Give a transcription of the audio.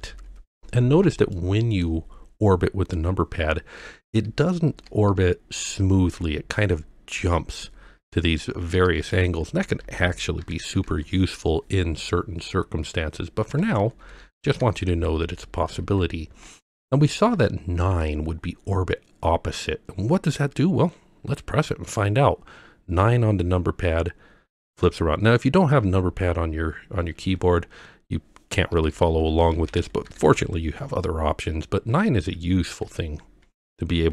And notice that when you orbit with the number pad, it doesn't orbit smoothly. It kind of jumps to these various angles, and that can actually be super useful in certain circumstances. But for now, just want you to know that it's a possibility. And we saw that 9 would be orbit opposite. And what does that do? Well, let's press it and find out. 9 on the number pad flips around. Now, if you don't have a number pad on your keyboard, you can't really follow along with this, but fortunately you have other options. But 9 is a useful thing to be able